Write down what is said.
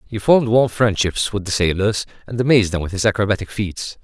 He formed warm friendships with the sailors and amazed them with his acrobatic feats.